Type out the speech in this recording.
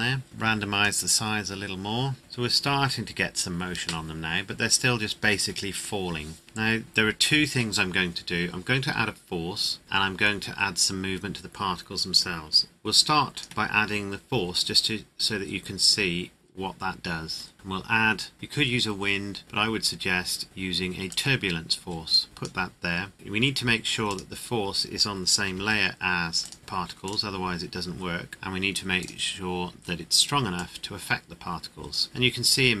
there, randomise the size a little more. So we're starting to get some motion on them now, but they're still just basically falling. Now there are two things I'm going to do. I'm going to add a force, and I'm going to add some movement to the particles themselves. We'll start by adding the force just so that you can see what that does. And we'll add, you could use a wind, but I would suggest using a turbulence force. Put that there. We need to make sure that the force is on the same layer as particles, otherwise it doesn't work, and we need to make sure that it's strong enough to affect the particles. And you can see